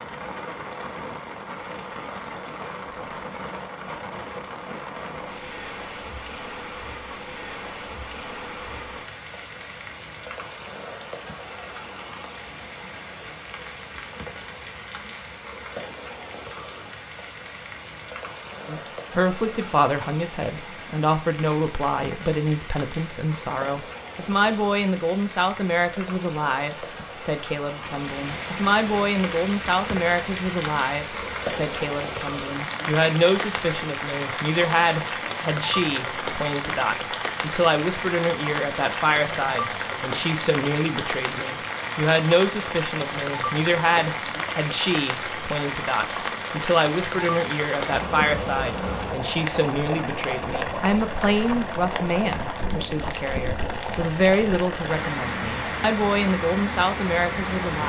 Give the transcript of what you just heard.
Her afflicted father hung his head, and offered no reply, but in his penitence and sorrow. "If my boy in the golden South Americas was alive," said Caleb, trembling. "If my boy in the golden South Americas was alive," said Caleb, trembling. "You had no suspicion of me, neither had she," pointing to Dot, "until I whispered in her ear at that fireside when she so nearly betrayed me. You had no suspicion of me, neither had she," pointing to Dot, "until I whispered in her ear at that fireside when she so nearly betrayed me." "I am a plain, rough man," pursued the carrier, "with very little to recommend me. My boy in the golden South Americas was alive.